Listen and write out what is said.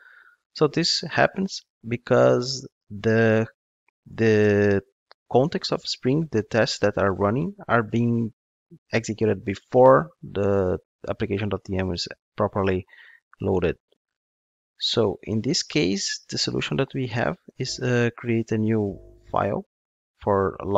So this happens because the context of Spring, the tests that are running, are being executed before the application.yaml is properly loaded. So in this case, the solution that we have is create a new file for